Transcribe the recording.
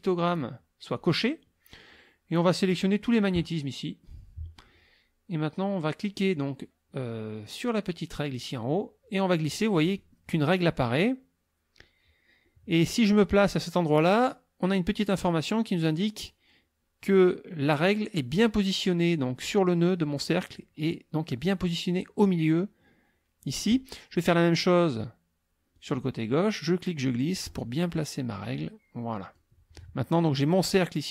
histogramme soit coché. Et on va sélectionner tous les magnétismes ici. Et maintenant, on va cliquer donc sur la petite règle ici en haut. Et on va glisser, vous voyez qu'une règle apparaît. Et si je me place à cet endroit-là, on a une petite information qui nous indique que la règle est bien positionnée donc sur le nœud de mon cercle et donc est bien positionnée au milieu ici. Je vais faire la même chose sur le côté gauche. Je clique, je glisse pour bien placer ma règle. Voilà. Maintenant, donc j'ai mon cercle ici